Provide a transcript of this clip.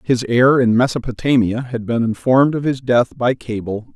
His heir in Mesopotamia had been informed of his death by cable